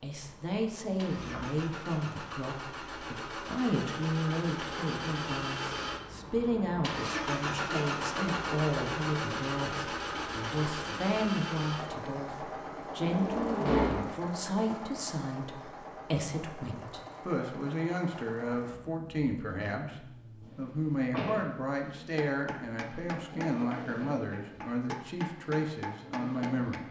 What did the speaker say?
As they sailed away from the clock, the fire dream lay filled with gas, spitting out the sponge cakes and all healthy birds, and was then wafted off, gently rocking from side to side as it went. Puss was a youngster of 14 perhaps, of whom a hard bright stare and a pale skin like her mother's are the chief traces on my memory.